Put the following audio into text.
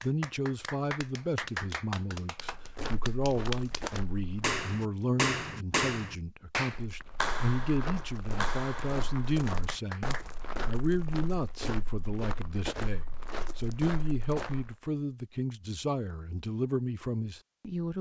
Then he chose 5 of the best of his Mamelukes, who could all write and read, and were learned, intelligent, accomplished, and he gave each of them 5,000 dinars, saying, I reared you not save for the lack of this day. So do ye help me to further the king's desire, and deliver me from his